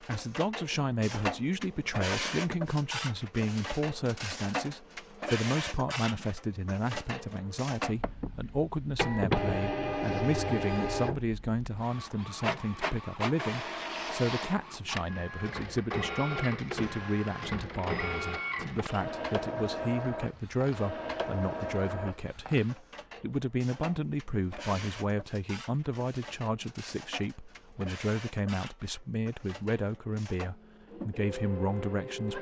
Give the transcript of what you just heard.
as the dogs of shy neighborhoods usually portray a slinking consciousness of being in poor circumstances, for the most part manifested in an aspect of anxiety, an awkwardness in their play, and a misgiving that somebody is going to harness them to something to pick up a living, so the cats of shy neighborhoods exhibit a strong tendency to relapse into barbarism. To the fact that it was he who kept the drover, and not the drover who kept him, it would have been abundantly proved by his way of taking undivided charge of the 6 sheep when the drover came out besmeared with red ochre and beer, and gave him wrong directions